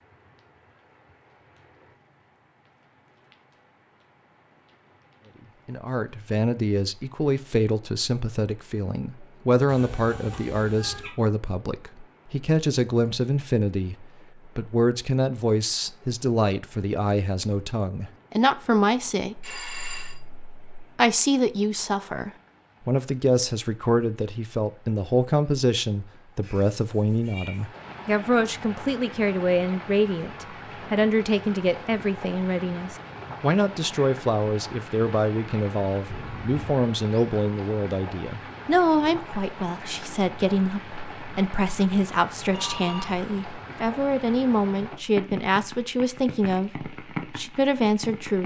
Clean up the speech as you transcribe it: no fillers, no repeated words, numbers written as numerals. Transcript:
In art, vanity is equally fatal to sympathetic feeling, whether on the part of the artist or the public. He catches a glimpse of infinity, but words cannot voice his delight, for the eye has no tongue. And not for my sake. I see that you suffer. One of the guests has recorded that he felt in the whole composition the breath of waning autumn. Gavroche, completely carried away and radiant, had undertaken to get everything in readiness. Why not destroy flowers if thereby we can evolve new forms ennobling the world idea? No, I'm quite well, she said, getting up and pressing his outstretched hand tightly. Ever at any moment she had been asked what she was thinking of, she could have answered truly.